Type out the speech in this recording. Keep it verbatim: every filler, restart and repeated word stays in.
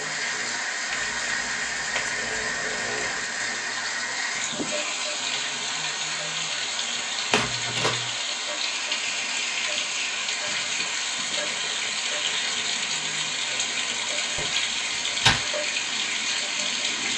(no speech)